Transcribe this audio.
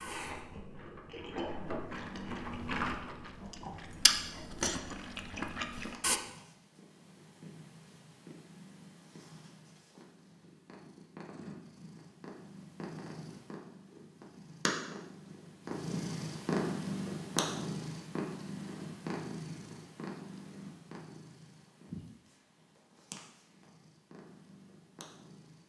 (no speech)